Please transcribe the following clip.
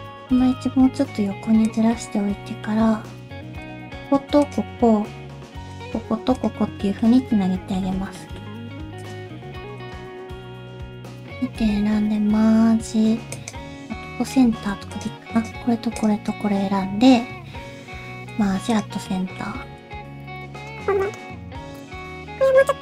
この位置もうちょっと横にずらしておいてから、こことここ、こことここっていう風につなげてあげます。見て選んでマージ、あとセンターとかでいいかな。これとこれとこれ選んで、マージ、あとセンター。